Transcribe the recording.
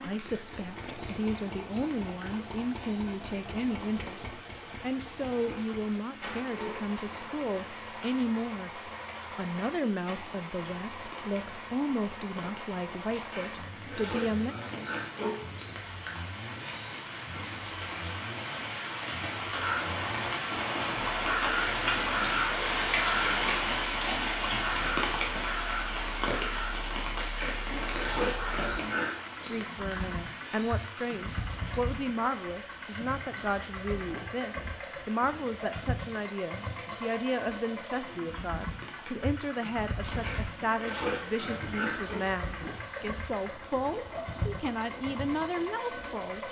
I suspect these are the only ones in whom you take any interest, and so you will not care to come to school any more. Another mouse of the West looks almost enough like Whitefoot to be a mouse. For a minute. And what's strange, what would be marvelous, is not that God should really exist. The marvel is that such an idea, the idea of the necessity of God, could enter the head of such a savage, vicious beast as man. Is so full, he cannot eat another mouthful.